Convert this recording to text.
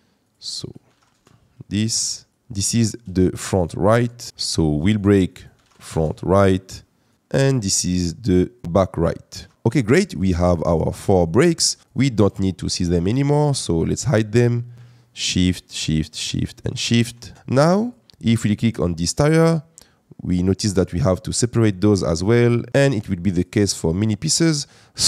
So this is the front right. So wheel brake, front right, and this is the back right. Okay, great. We have our 4 brakes. We don't need to see them anymore. So let's hide them. Shift, shift, shift, and shift. Now, if we click on this tire, we notice that we have to separate those as well, and it will be the case for many pieces.